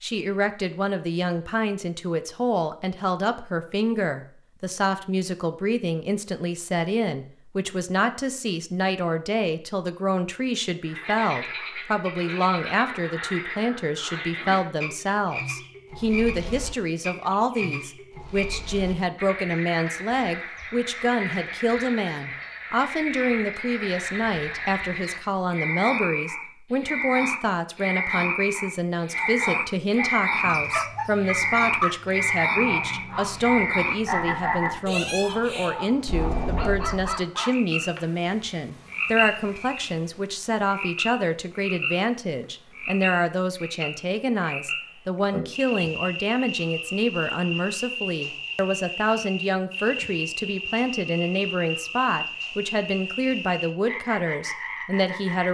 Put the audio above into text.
She erected one of the young pines into its hole and held up her finger. The soft musical breathing instantly set in, which was not to cease night or day till the grown tree should be felled, probably long after the two planters should be felled themselves. He knew the histories of all these. Which gin had broken a man's leg, which gun had killed a man. Often during the previous night, after his call on the Melburys, Winterbourne's thoughts ran upon Grace's announced visit to Hintock House. From the spot which Grace had reached, a stone could easily have been thrown over or into the birds-nested chimneys of the mansion. There are complexions which set off each other to great advantage, and there are those which antagonize, the one killing or damaging its neighbor unmercifully. There was 1,000 young fir trees to be planted in a neighboring spot, which had been cleared by the woodcutters, and that he had